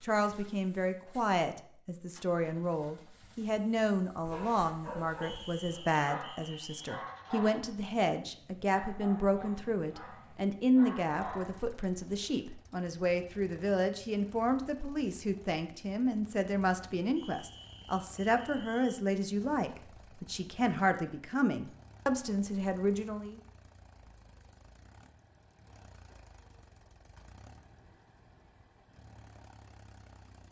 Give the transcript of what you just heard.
Charles became very quiet as the story unrolled. He had known all along that Margaret was as bad as her sister. He went to the hedge. A gap had been broken through it, and in the gap were the footprints of the sheep. On his way through the village he informed the police, who thanked him and said there must be an inquest. "I'll sit up for her as late as you like, but she can hardly be coming." The substance it had originally